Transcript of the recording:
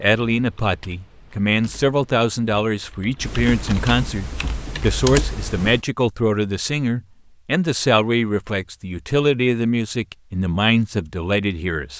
Adelina Patti, commands several $1,000s for each appearance in concert. The source is the magical throat of the singer, and the salary reflects the utility of the music in the minds of delighted hearers.